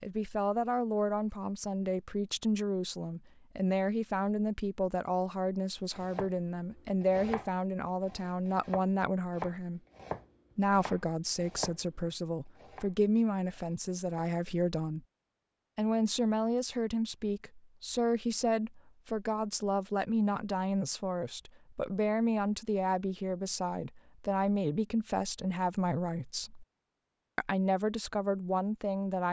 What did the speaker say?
It befell that our Lord on Palm Sunday preached in Jerusalem, and there he found in the people that all hardness was harbored in them, and there he found in all the town not one that would harbor him. Now, for God's sake, said Sir Percivale, forgive me mine offences that I have here done. And when Sir Melias heard him speak, Sir, he said, for God's love let me not die in this forest, but bear me unto the abbey here beside, that I may be confessed and have my rights. I never discovered one thing that I